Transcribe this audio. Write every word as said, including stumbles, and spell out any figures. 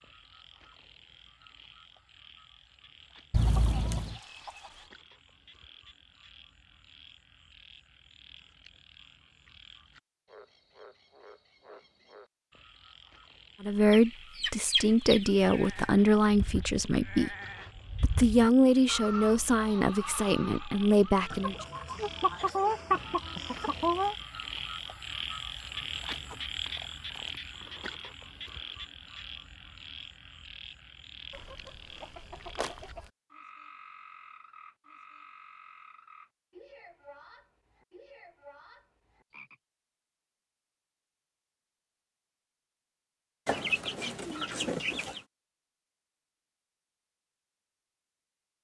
I had a very distinct idea what the underlying features might be. But the young lady showed no sign of excitement and lay back in her chair.